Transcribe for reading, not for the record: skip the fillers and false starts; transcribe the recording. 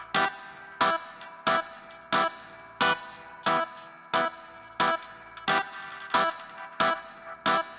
(no speech)